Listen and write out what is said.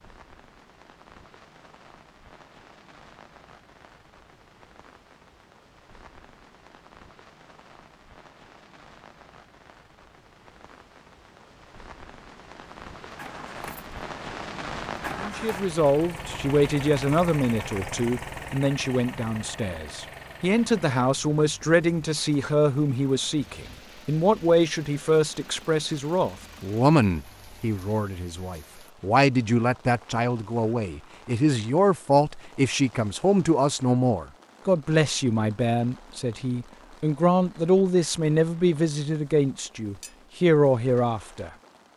She had resolved, she waited yet another minute or two, and then she went downstairs. He entered the house almost dreading to see her whom he was seeking. In what way should he first express his wrath? "Woman," he roared at his wife, "why did you let that child go away? It is your fault if she comes home to us no more." "God bless you, my bairn," said he, "and grant that all this may never be visited against you, here or hereafter."